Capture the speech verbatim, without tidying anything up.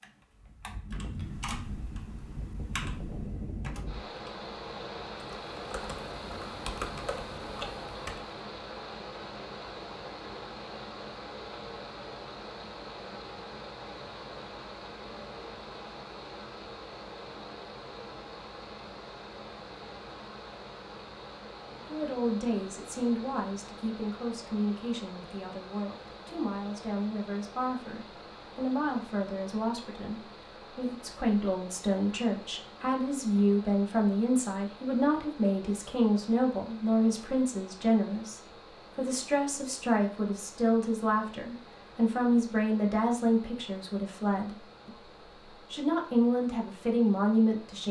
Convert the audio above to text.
In old days, it seemed wise to keep in close communication with the other world. Two miles down the river is Barford, and a mile further is Wasperton, with its quaint old stone church. Had his view been from the inside, he would not have made his kings noble, nor his princes generous, for the stress of strife would have stilled his laughter, and from his brain the dazzling pictures would have fled. Should not England have a fitting monument to